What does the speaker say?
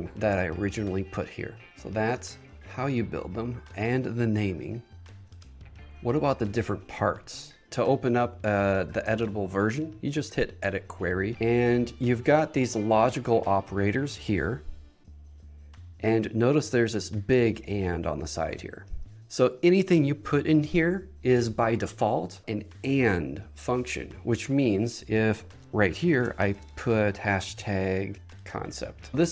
that I originally put here. So that's how you build them and the naming. What about the different parts? To open up the editable version, you just hit Edit Query, and you've got these logical operators here. And notice there's this big and on the side here. So anything you put in here is by default an and function, which means if right here I put hashtag concept. This